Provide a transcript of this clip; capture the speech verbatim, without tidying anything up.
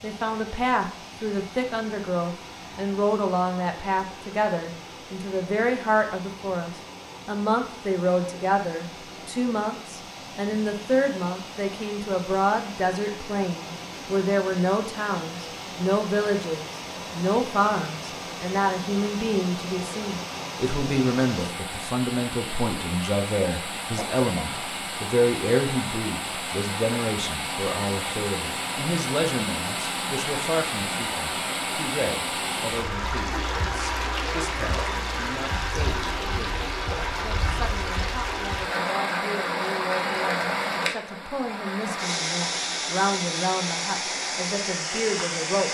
They found a path through the thick undergrowth and rode along that path together into the very heart of the forest. A month they rode together, two months, and in the third month they came to a broad desert plain where there were no towns, no villages, no farms, and not a human being to be seen. It will be remembered that the fundamental point in Javert, his element, the very air he breathed, was veneration for our authority. In his leisure moments, which were far from frequent, he read, although in two editions, this character did not fade suddenly the top of the long beard near set to pulling him misty and round and round the hut, as if his beard was a rope.